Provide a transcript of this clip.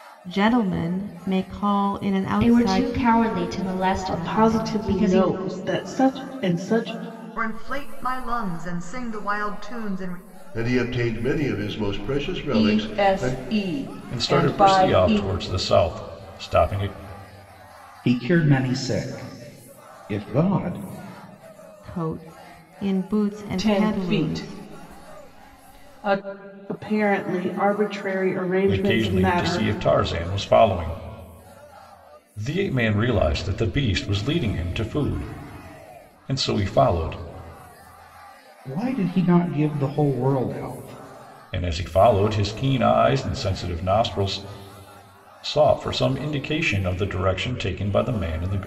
Gentlemen may call in an outside... They were too cowardly to molest him. Positively knows that such and such... Or inflate my lungs and sing the wild tunes and... And he obtained many of his most precious relics... and started proceeding off towards the south, stopping it. He cured many sick. If God... Coat, in boots and 10 feet. Apparently arbitrary arrangements occasionally matter. To see if Tarzan was following. The ape-man realized that the beast was leading him to food, and so he followed. Why did he not give the whole world health? And as he followed, his keen eyes and sensitive nostrils sought for some indication of the direction taken by the man in the